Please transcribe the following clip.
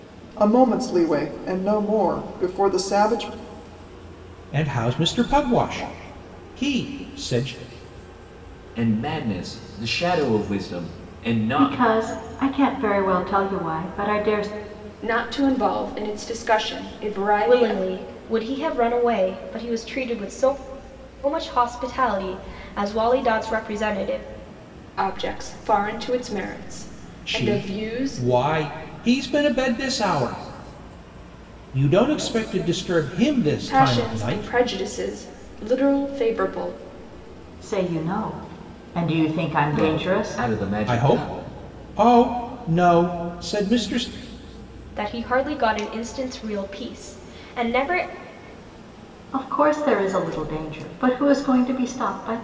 A moment's leeway, and no more, before the savage... And how's Mr. Pugwash? He, said... And madness, the shadow of wisdom, and not... Because, I can't very well tell you why, but I dare... Not to involve in its discussion a variety willingly would he have run away, but he was treated with so much hospitality as Wally Dodd's representative. Objects foreign to its merits, and of views... Why, he's been abed this hour. You don't expect to disturb him this time of night. Passions and prejudices, literal favorable. Say you know. And do you think I'm dangerous? Out of the magic I hope. Power. Oh, no, said Mr. That he hardly got an instant's real peace, and never... Of course there is a little danger, but who is going to be stopped by